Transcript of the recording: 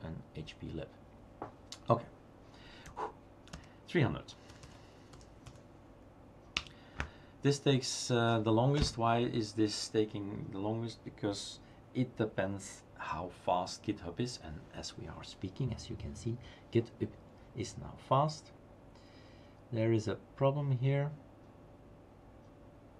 an HP lip. Okay, 300. This takes the longest. Why is this taking the longest? Because it depends how fast GitHub is, and as we are speaking, as you can see, GitHub is now fast. There is a problem here.